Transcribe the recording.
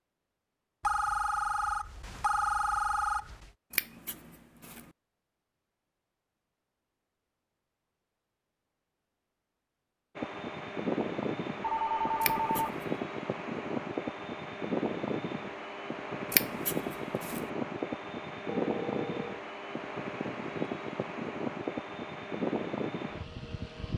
(no speech)